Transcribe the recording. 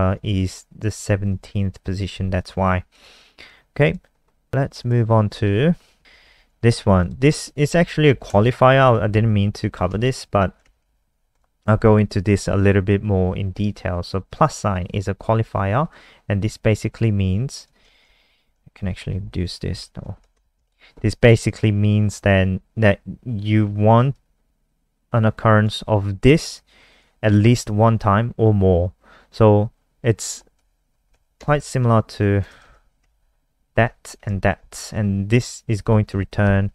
is the 17th position, that's why. Okay, let's move on to this one. This is actually a qualifier. I didn't mean to cover this, but I'll go into this a little bit more in detail. So plus sign is a qualifier, and this basically means, I can actually reduce this though. This basically means then that you want an occurrence of this at least one time or more. So it's quite similar to that, and this is going to return